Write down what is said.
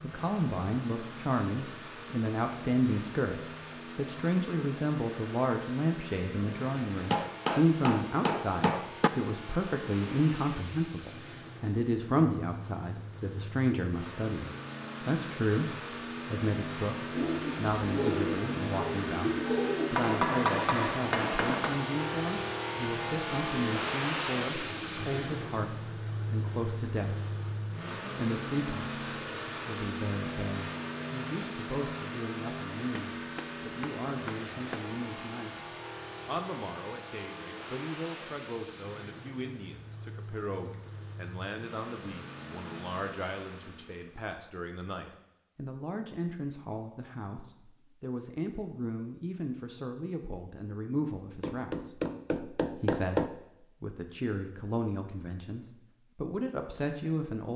Columbine looked charming in an outstanding skirt that strangely resembled the large lampshade in the drawing-room. Seen from the outside, it was perfectly incomprehensible, and it is from the outside that the stranger must study it. "That's true," admitted Brooke, nodding eagerly and walking about. "But I'm afraid I can't have that person as usual. He will sit up in your front door, cold at heart and close to death, and the treetops will be very bare. You're used to both doing nothing mean, but you are doing something mean tonight." On the morrow at daybreak, Benito, Fragoso, and a few Indians took a pirogue and landed on the beach of one of the large islands which they had passed during the night. In the large entrance hall of the house there was ample room even for Sir Leopold and the removal of his wraps, he said, with the cheery colonial conventions. "But would it upset you if an old